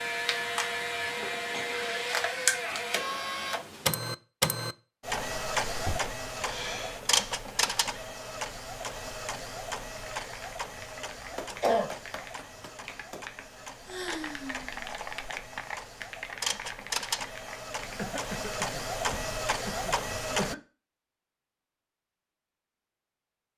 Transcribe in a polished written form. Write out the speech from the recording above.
(no speech)